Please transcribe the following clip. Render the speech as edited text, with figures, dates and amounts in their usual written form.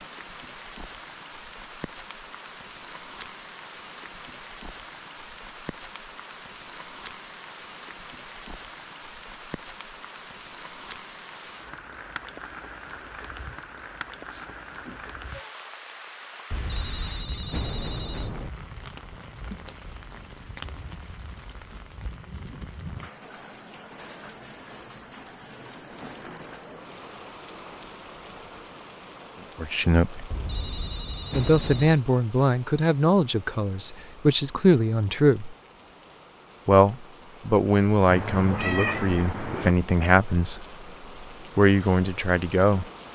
And thus a man born blind could have knowledge of colors, which is clearly untrue. Well, but when will I come to look for you, if anything happens? Where are you going to try to go?